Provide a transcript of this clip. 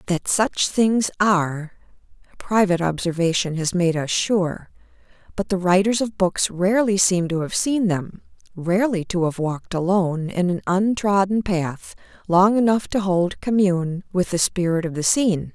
That such things are, private observation has made us sure, but the writers of books rarely seem to have seen them, rarely to have walked alone in an untrodden path long enough to hold commune with the spirit of the scene.